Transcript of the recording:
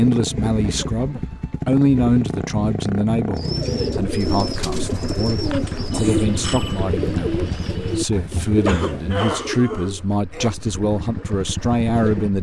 endless mallee scrub, only known to the tribes in the neighbourhood, and a few half-castes that have been stockriding around. Sir Ferdinand and his troopers might just as well hunt for a stray Arab in the